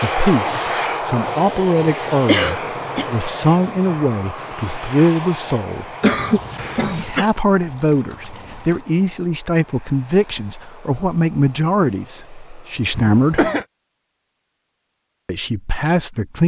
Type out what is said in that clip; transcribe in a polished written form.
The piece, some operatic aria, was sung in a way to thrill the soul. These half-hearted voters, their easily stifled convictions are what make majorities, she stammered. She passed the clean